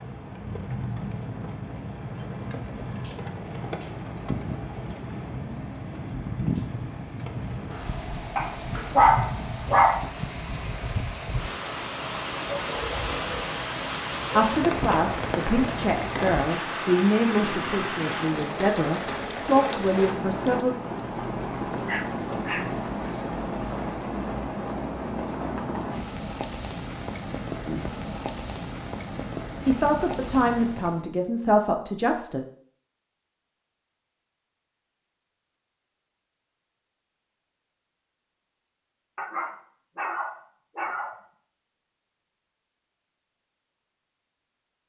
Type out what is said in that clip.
After the class, the pink-checked girl, being named most appropriately as Deborah, stalked William for several... He felt that the time had come to give himself up to justice.